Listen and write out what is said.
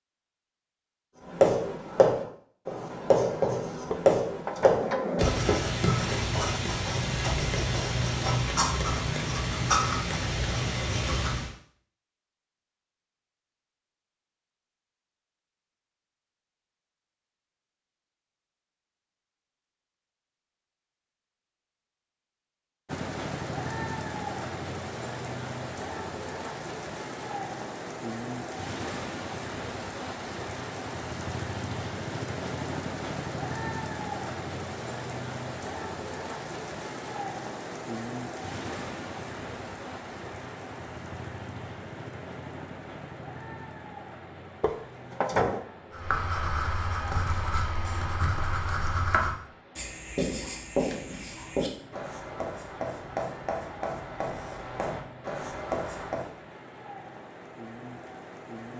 (no speech)